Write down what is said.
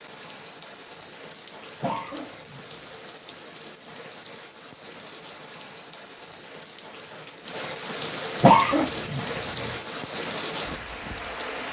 (no speech)